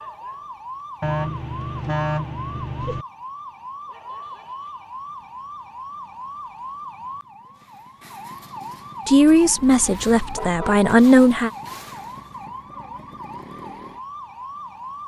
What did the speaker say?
Mysterious message left there by an unknown